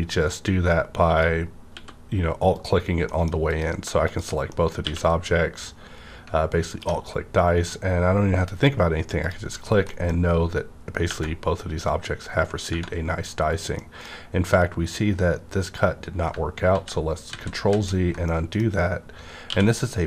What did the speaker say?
just do that by, you know, alt clicking it on the way in. So I can select both of these objects, basically alt click dice, and I don't even have to think about anything. I can just click and know that basically both of these objects have received a nice dicing. In fact, we see that this cut did not work out, so let's Control Z and undo that. And this is a